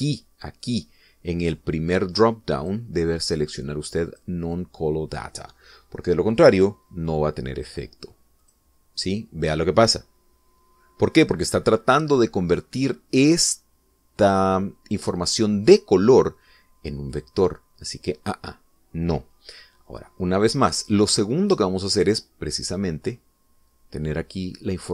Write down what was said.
Aquí, en el primer drop down, debe seleccionar usted Non-Colo Data, porque de lo contrario no va a tener efecto. ¿Sí? Vea lo que pasa. ¿Por qué? Porque está tratando de convertir esta información de color en un vector. Así que, no. Ahora, una vez más, lo segundo que vamos a hacer es precisamente tener aquí la información